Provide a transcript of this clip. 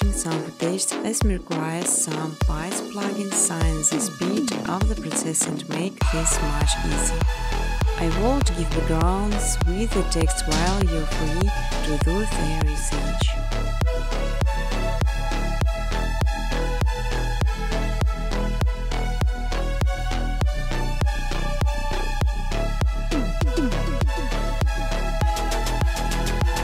In some footage, SM requires some Python plugins sign the speed of the process and make this much easier. I won't give backgrounds with the text while you're free to do their research.